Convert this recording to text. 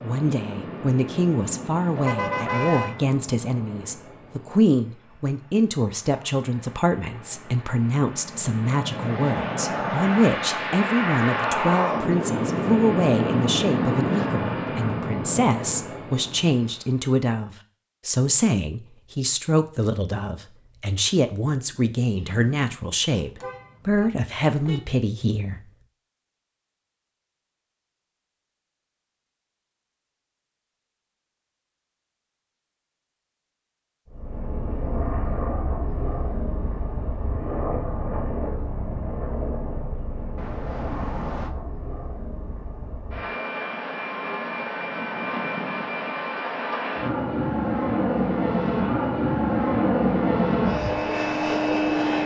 One day, when the king was far away at war against his enemies, the queen went into her stepchildren's apartments and pronounced some magical words, on which every one of the 12 princes flew away in the shape of an eagle, and the princess was changed into a dove. So saying, he stroked the little dove, and she at once regained her natural shape. Bird of heavenly pity here.